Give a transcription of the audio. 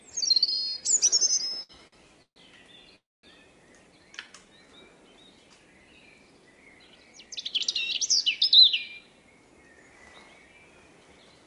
(no speech)